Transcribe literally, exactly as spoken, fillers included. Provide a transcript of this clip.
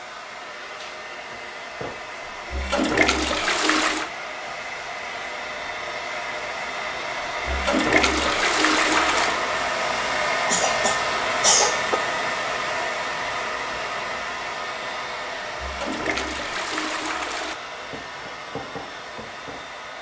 (no speech)